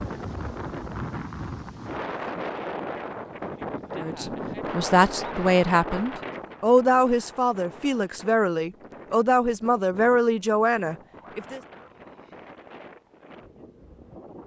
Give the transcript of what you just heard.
Was that the way it happened? O thou his father, Felix, verily. O thou his mother, verily, Joanna. If this...